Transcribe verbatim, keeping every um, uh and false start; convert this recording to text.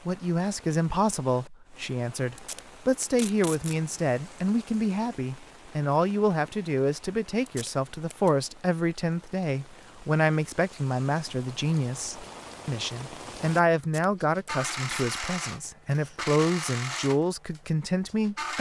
"What you ask is impossible," she answered. "But stay here with me instead, and we can be happy. And all you will have to do is to betake yourself to the forest every tenth day, when I am expecting my master the genius mission. And I have now got accustomed to his presence, and if clothes and jewels could content me,